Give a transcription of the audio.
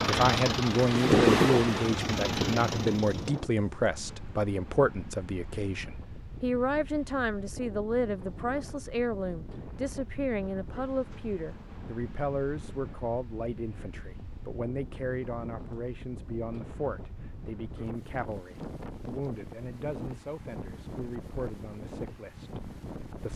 If I had been going into a real engagement, I could not have been more deeply impressed by the importance of the occasion. He arrived in time to see the lid of the priceless heirloom disappearing in a puddle of pewter. The repellers were called light infantry, but when they carried on operations beyond the fort, they became cavalry, wounded, and a dozen South-Enders were reported on the sick list. The